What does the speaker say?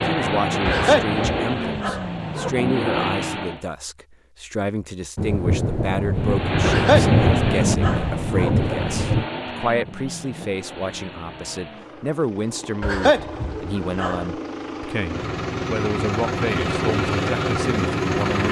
She was watching a strange impulse, straining her eyes to the dusk, striving to distinguish the battered, broken shapes, half guessing, afraid to guess. The quiet, priestly face watching opposite never winced or moved, and he went on. Okay, where there was a rock vein, storms exactly similar to the one on the